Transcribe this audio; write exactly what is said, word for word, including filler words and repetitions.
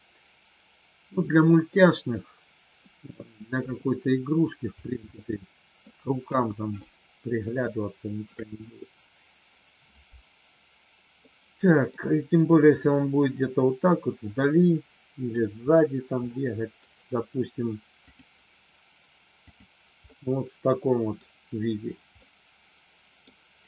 Ну, для мультяшных, для какой-то игрушки, в принципе, к рукам там приглядываться ничего не будет. Так, и тем более, если он будет где-то вот так вот вдали или сзади там бегать, допустим, вот в таком вот виде.